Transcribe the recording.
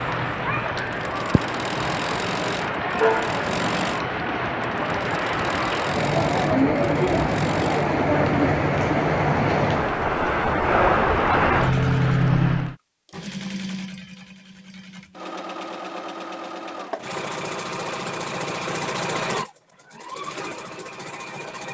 (no speech)